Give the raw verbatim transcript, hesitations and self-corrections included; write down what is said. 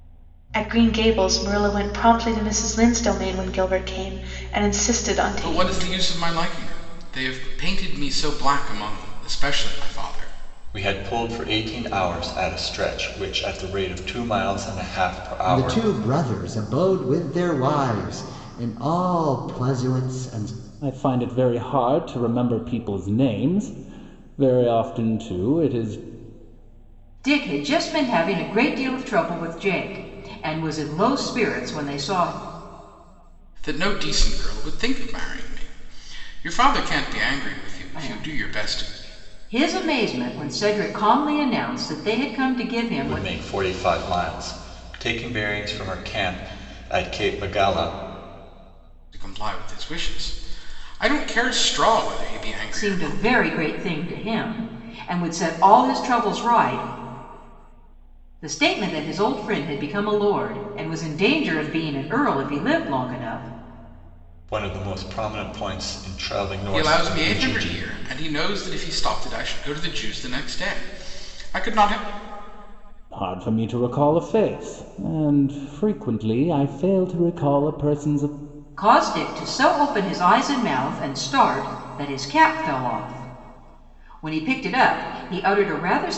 At Green Gables, Marilla went promptly to Missus Lynde's domain when Gilbert came and insisted on taking... But what is the use of my liking her? They have painted me so black among them, especially my father. We had pulled for eighteen hours at a stretch, which at the rate of two miles and a half per hour... The two brothers abode with their wives in all pleasance and... I find it very hard to remember people's names. Very often, too, it is... Dick had just been having a great deal of trouble with Jake, and was in low spirits when they saw him. That no decent girl would think of marrying me. Your father can't be angry with you if you do your best to... His amazement when Cedric calmly announced that they had come to give him... would make forty-five miles, taking bearings from our camp at Cape Magala. To comply with his wishes. I don't care a straw whether he be angry. Seemed a very great thing to him, and would set all his troubles right. The statement that his old friend had become a lord, and was in danger of being an earl if he lived long enough. One of the most prominent points in traveling north. He allows me eight hundred a year, and he knows that if he stopped it, I should go to the Jews the next day. I could not have... Hard for me to recall a face, and frequently I fail to recall a person's... Caused Dick to so open his eyes and mouth and start that his cap fell off. When he picked it up, he uttered a rather